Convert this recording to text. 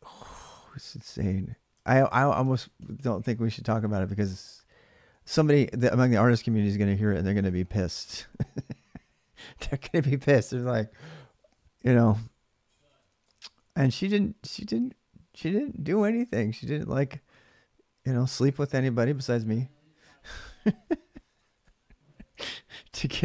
it's insane. I almost don't think we should talk about it because somebody among the artist community is going to hear it and they're going to be pissed. They're going to be pissed. They're like, you know, and she didn't do anything. She didn't, like, you know, sleep with anybody besides me. To get